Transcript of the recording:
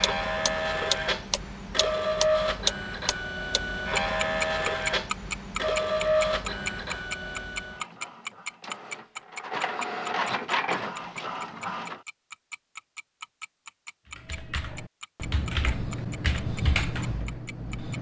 (no speech)